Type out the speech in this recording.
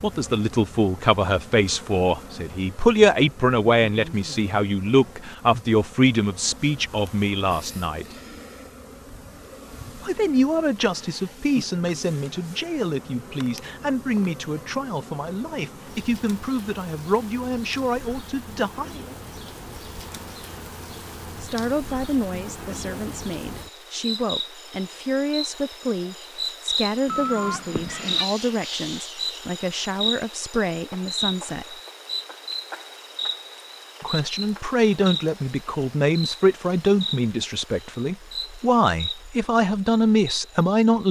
"What does the little fool cover her face for?" said he. "Pull your apron away and let me see how you look after your freedom of speech of me last night." "Why, then you are a justice of peace, and may send me to jail if you please, and bring me to a trial for my life. If you can prove that I have robbed you, I am sure I ought to die." Startled by the noise the servants made, she woke, and furious with glee, scattered the rose leaves in all directions, like a shower of spray in the sunset. "Question, and pray don't let me be called names for it, for I don't mean disrespectfully. Why, if I have done amiss, am I not